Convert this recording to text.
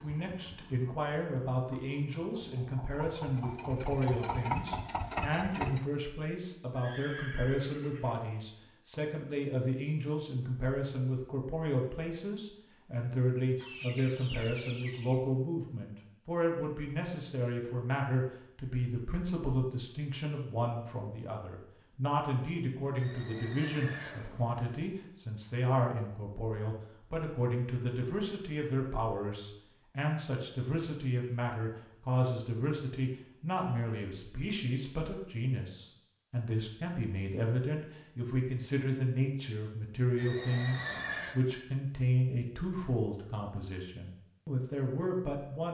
We next inquire about the angels in comparison with corporeal things, and in the first place about their comparison with bodies, secondly of the angels in comparison with corporeal places, and thirdly of their comparison with local movement. For it would be necessary for matter to be the principle of distinction of one from the other, not indeed according to the division of quantity, since they are incorporeal, but according to the diversity of their powers. And such diversity of matter causes diversity not merely of species, but of genus. And this can be made evident if we consider the nature of material things, which contain a twofold composition. If there were but one